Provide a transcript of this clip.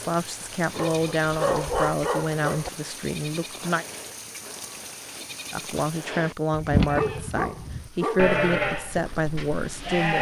Fox's cap rolled down on his brow as he went out into the street and looked nice while he tramped along by Margaret's side. He feared being upset by the words still more.